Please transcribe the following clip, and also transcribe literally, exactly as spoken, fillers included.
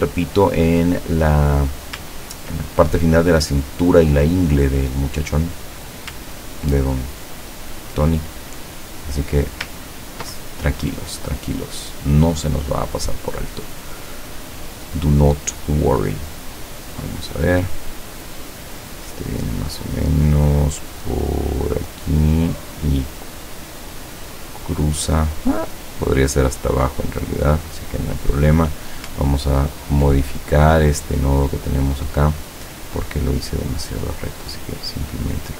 repito, en la, en la parte final de la cintura y la ingle del muchachón, de don Tony. Así que tranquilos, tranquilos, no se nos va a pasar por alto. Do not worry. Vamos a ver. Este viene más o menos por aquí y cruza. Ah, podría ser hasta abajo en realidad, así que no hay problema. Vamos a modificar este nodo que tenemos acá porque lo hice demasiado recto, así que simplemente